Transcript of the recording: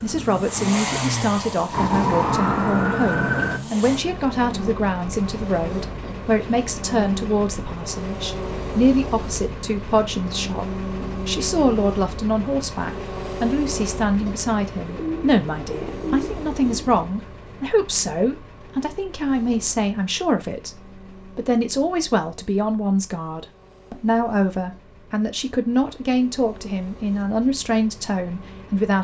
Mrs. Roberts immediately started off on her walk to Mackmorn home, and when she had got out of the grounds into the road, where it makes a turn towards the parsonage, nearly opposite to Podgens' shop, she saw Lord Lufton on horseback, and Lucy standing beside him. "No, my dear, I think nothing is wrong. I hope so, and I think I may say I'm sure of it. But then it's always well to be on one's guard." Now over, and that she could not again talk to him in an unrestrained tone and without